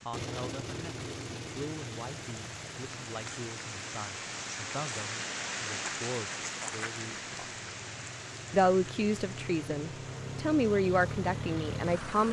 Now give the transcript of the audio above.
On Zelda Connect, blue and white beams glistened like jewels in the sun, and some of them were gorgeous filigree. Thou accused of treason, tell me where you are conducting me, and I promise